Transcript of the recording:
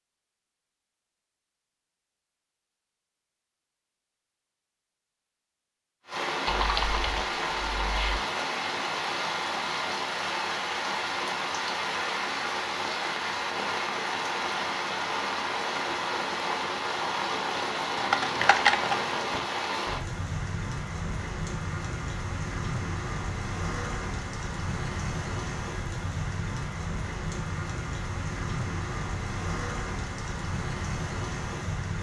(no speech)